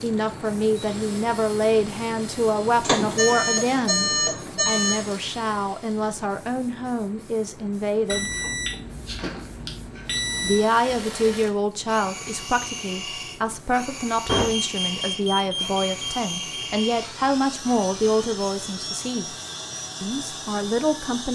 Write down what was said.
enough for me that he never laid hand to a weapon of war again, and never shall unless our own home is invaded. The eye of the 2-year-old child is practically as perfect an optical instrument as the eye of the boy of 10, and yet how much more the older boy seems to see. These are little company